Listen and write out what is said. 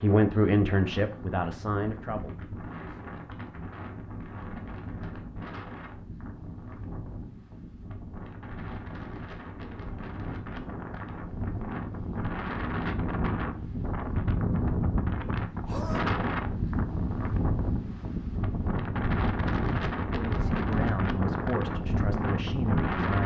He went through internship without a sign of trouble. When he seized ground, he was forced to trust the machinery designed